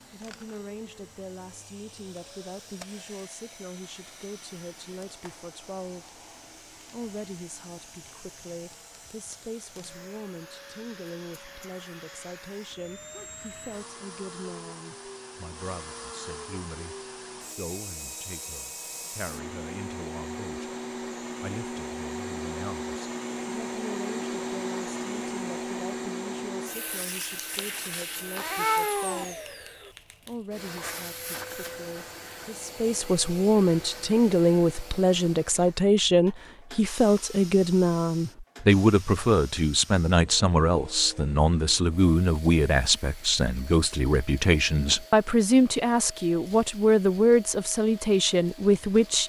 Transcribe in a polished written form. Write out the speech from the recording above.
It had been arranged at their last meeting that without the usual signal he should go to her tonight before 12. Already his heart beat quickly. His face was warm and tingling with pleasure and excitation. He felt a good man. "My brother," he said gloomily, "go and take her. Carry her into our boat." I lifted her in my arms. It had been arranged at their last meeting that without the usual signal he should go to her tonight before 12. Already his heart beat quickly. His face was warm and tingling with pleasure and excitation. He felt a good man. They would have preferred to spend the night somewhere else than on this lagoon of weird aspects and ghostly reputations. I presume to ask you, what were the words of salutation with which